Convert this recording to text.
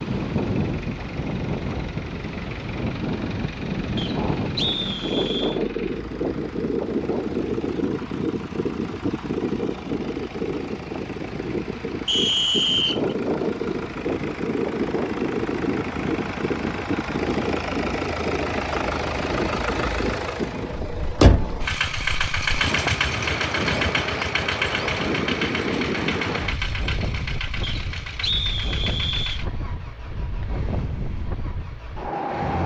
(no speech)